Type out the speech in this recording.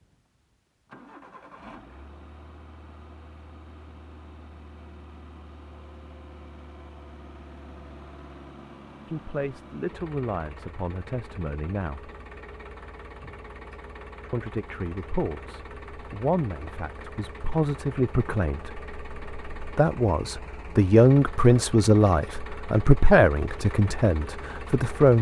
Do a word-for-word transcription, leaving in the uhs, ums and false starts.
She placed little reliance upon her testimony now. Contradictory reports. One main fact was positively proclaimed. That was, the young prince was alive and preparing to contend for the throne